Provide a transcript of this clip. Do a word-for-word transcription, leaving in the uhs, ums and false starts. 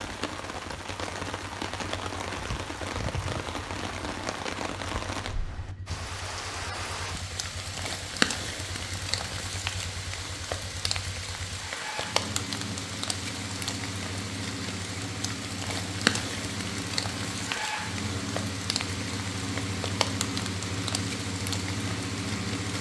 (no speech)